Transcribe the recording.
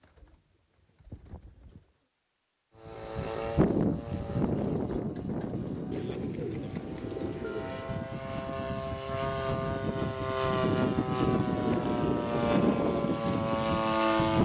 (no speech)